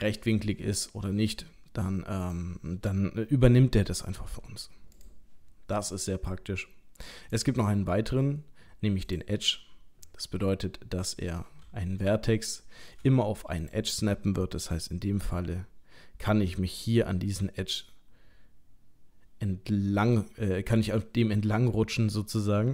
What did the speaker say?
rechtwinklig ist oder nicht, dann übernimmt der das einfach für uns. Das ist sehr praktisch. Es gibt noch einen weiteren, nämlich den Edge. Das bedeutet, dass er einen Vertex immer auf einen Edge snappen wird. Das heißt, in dem Falle kann ich mich hier an diesen Edge entlang rutschen sozusagen.